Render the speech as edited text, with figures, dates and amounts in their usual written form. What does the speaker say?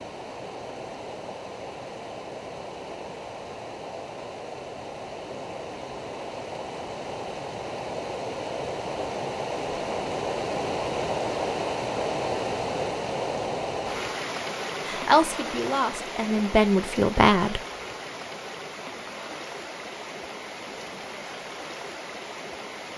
Else he'd be lost, and then Ben would feel bad.